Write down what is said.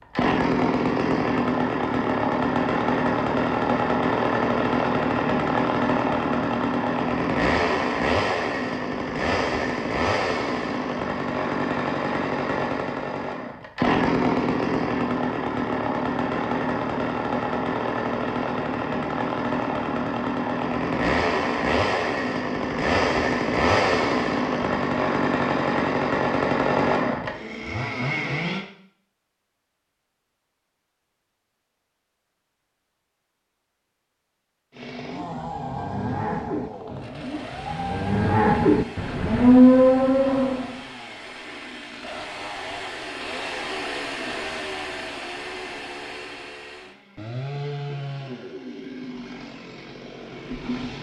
(no speech)